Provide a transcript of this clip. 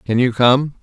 Can you come?